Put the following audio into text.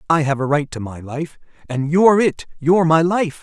I have a right to my life, and you're it. You're my life.